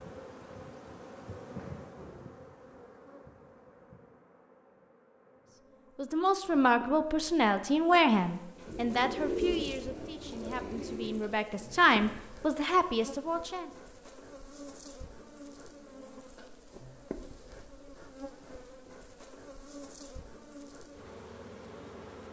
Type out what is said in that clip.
Was the most remarkable personality in Wareham, and that her few years of teaching happened to be in Rebecca's time was the happiest of all chances.